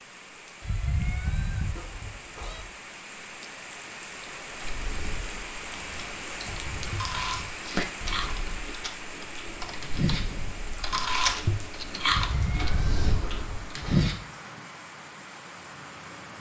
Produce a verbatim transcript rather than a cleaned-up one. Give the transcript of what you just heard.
(no speech)